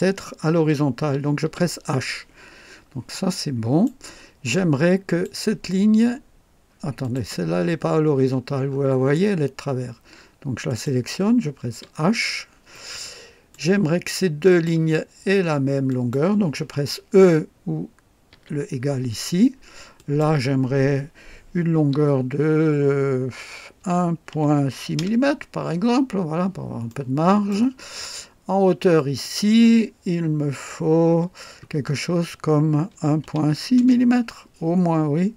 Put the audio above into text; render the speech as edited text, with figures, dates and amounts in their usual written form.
être à l'horizontale. Donc je presse H. Donc ça c'est bon. J'aimerais que cette ligne, attendez, celle-là elle n'est pas à l'horizontale, vous la voyez, elle est de travers. Donc je la sélectionne, je presse H. J'aimerais que ces deux lignes aient la même longueur, donc je presse E ou le égal ici. Là j'aimerais une longueur de 1,6 mm par exemple, voilà, pour avoir un peu de marge. En hauteur ici, il me faut quelque chose comme 1,6 mm, au moins, oui.